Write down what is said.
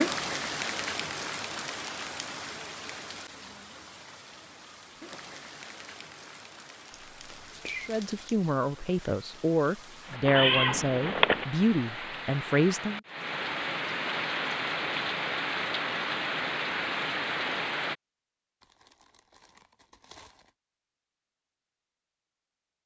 Shreds of humor or pathos, or, dare one say, beauty, and phrase them?